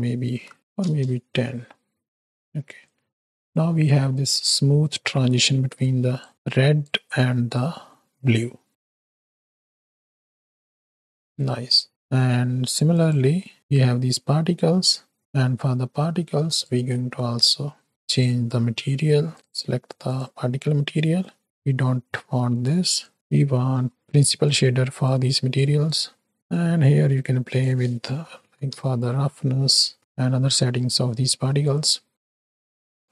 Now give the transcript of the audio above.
maybe 10. Okay, now we have this smooth transition between the red and the blue. Nice. And similarly, we have these particles, and for the particles we're going to also change the material. Select the particle material. We don't want this, we want principal shader for these materials. And here you can play with for the roughness and other settings of these particles.